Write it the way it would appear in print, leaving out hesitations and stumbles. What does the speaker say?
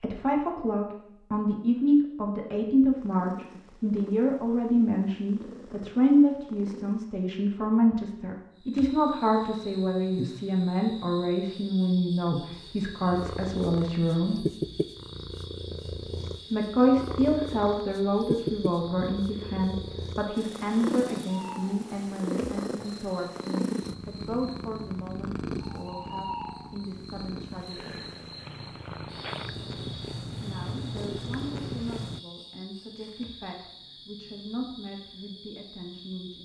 At 5 o'clock on the evening of the 18th of March, in the year already mentioned, a train left Euston Station for Manchester. It is not hard to say whether you see a man or raise him when you know his cards as well as your own. McCoy still held the loaded revolver in his hand, but his hands were against me and my lips and towards him, but both for the moment we all have in this sudden tragedy. Now, there is one remarkable and suggestive fact which has not met with the attention which